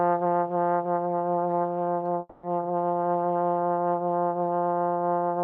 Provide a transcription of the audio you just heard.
(no speech)